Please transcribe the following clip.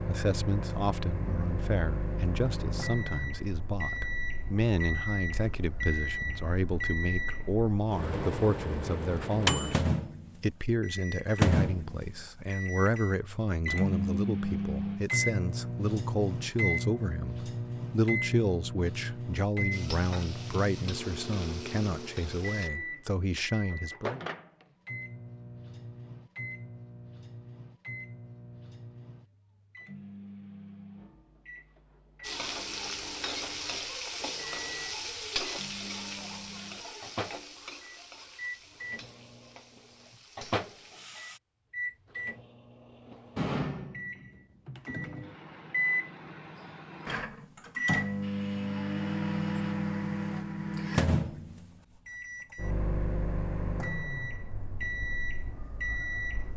Assessments often are unfair, and justice sometimes is bought. Men in high executive positions are able to make or mar the fortunes of their followers. It peers into every hiding place, and wherever it finds one of the little people, it sends little cold chills over him. Little chills which jolly, round, bright Mr. Sun cannot chase away, though he shine his bright.